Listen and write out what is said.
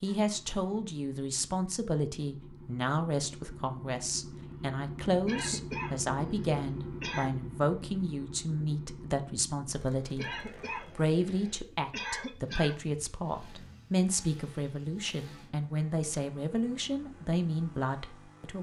He has told you the responsibility now rests with Congress, and I close as I began by invoking you to meet that responsibility, bravely to act the patriot's part. Men speak of revolution, and when they say revolution, they mean blood.